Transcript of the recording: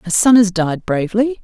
Her son has died bravely,